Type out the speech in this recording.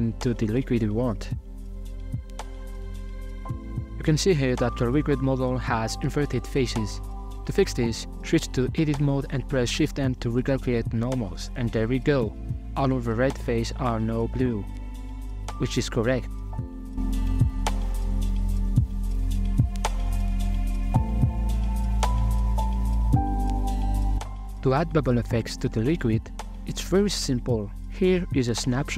into the liquid you want. You can see here that your liquid model has inverted faces. To fix this, switch to edit mode and press Shift N to recalculate normals, and there we go. All of the red faces are now blue, which is correct. To add bubble effects to the liquid, it's very simple. Here is a snapshot